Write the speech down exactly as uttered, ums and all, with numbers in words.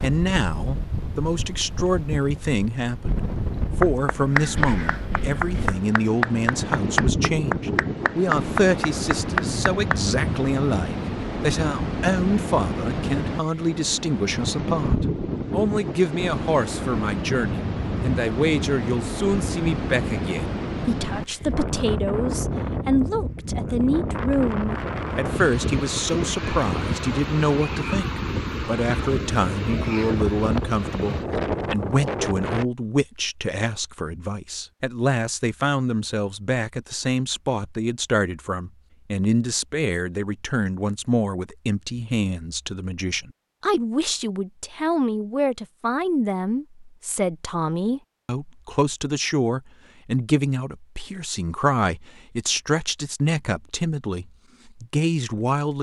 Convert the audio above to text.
And now, the most extraordinary thing happened. For from this moment, everything in the old man's house was changed. We are thirty sisters so exactly alike that our own father can't hardly distinguish us apart. Only give me a horse for my journey, and I wager you'll soon see me back again. He touched the potatoes and looked at the neat room. At first he was so surprised he didn't know what to think, but after a time he grew a little uncomfortable and went to an old witch to ask for advice. At last they found themselves back at the same spot they had started from, and in despair they returned once more with empty hands to the magician. "I wish you would tell me where to find them," said Tommy. Out close to the shore, and giving out a piercing cry, it stretched its neck up timidly, gazed wildly